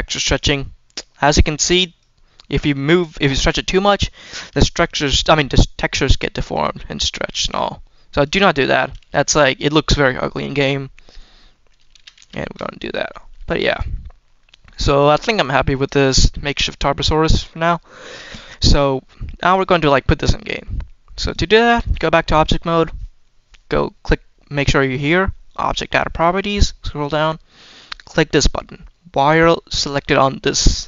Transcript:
extra stretching. As you can see, if you stretch it too much, the textures get deformed and stretched and all. So do not do that. That's like, it looks very ugly in game, and we're gonna do that. But yeah, so I think I'm happy with this makeshift Tarbosaurus for now. So now we're going to like put this in game. So to do that, go back to object mode, go click, make sure you're here, object data properties, scroll down, click this button, while selected on this